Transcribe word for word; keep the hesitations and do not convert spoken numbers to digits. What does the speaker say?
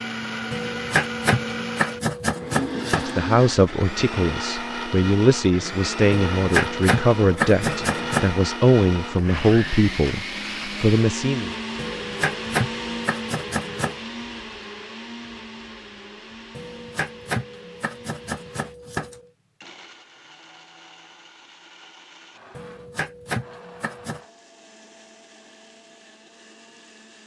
The house of Orticolis, where Ulysses was staying in order to recover a debt that was owing from the whole people, for the Messenians.